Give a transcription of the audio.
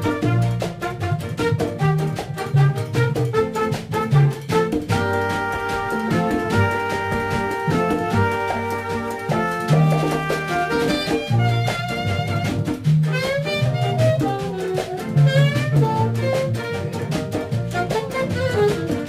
(no speech)